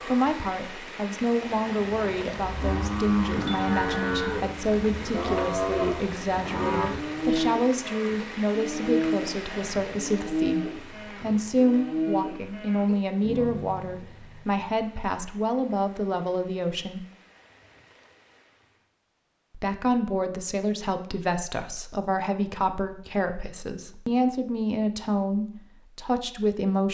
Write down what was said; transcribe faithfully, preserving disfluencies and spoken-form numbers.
For my part, I was no longer worried about those dangers my imagination had so ridiculously exaggerated. The shallows drew noticeably closer to the surface of the sea, and soon, walking in only a meter of water, my head passed well above the level of the ocean. Back on board, the sailors helped divest us of our heavy copper carapaces. He answered me in a tone touched with emotion.